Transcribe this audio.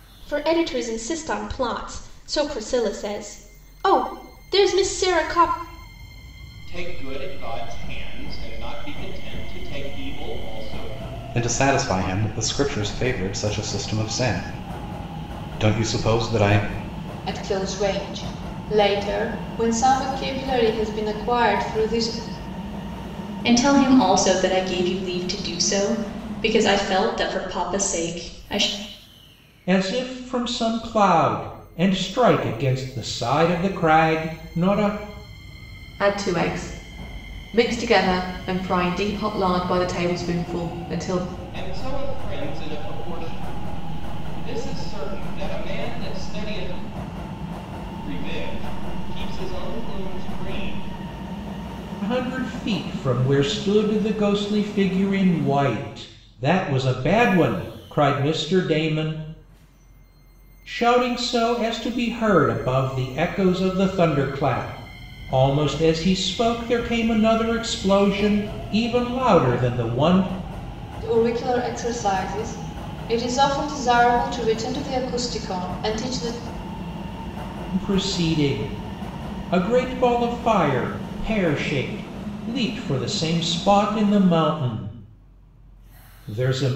For editors insist on plots, so Priscilla says. Oh, there's Miss Sarah Take good at God's hands, and not be content to take evil also. And to satisfy him, the Scriptures favored such a system of sin. Don't you suppose that I... At close range. Later, when some vocabulary has been acquired through this... And tell him also that I gave you leave to do so, because I felt that for Papa's sake I should... As if from some cloud, and strike against the side of the crag, not a... Add 2 eggs. Mix together and fry in deep hot lard by the tablespoonful until... And so are the friends in a proportion. This is certain, that a man that studieth revenge keeps his own wounds green. 100 feet from where stood the ghostly figure in white. That was a bad one, cried Mr. Damon, shouting so as to be heard above the echoes of the thunderclap. Almost as he spoke, there came another explosion, even louder than the one. Auricular exercises. It is often desirable to return to the acousticon and teach the... Proceeding. A great ball of fire, pear-shaped, leaped for the same spot in the mountain. There's a